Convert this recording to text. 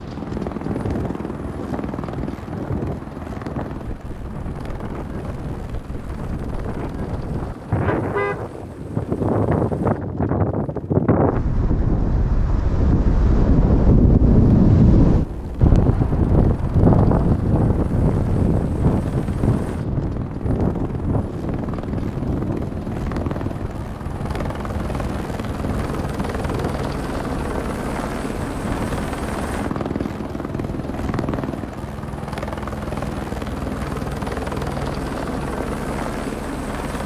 (no speech)